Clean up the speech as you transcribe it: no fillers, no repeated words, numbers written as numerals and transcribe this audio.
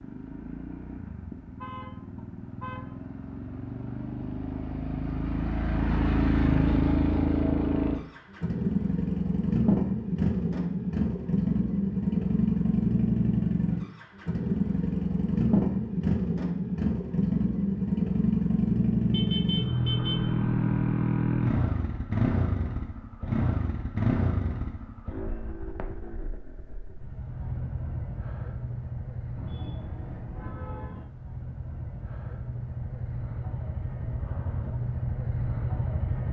(no speech)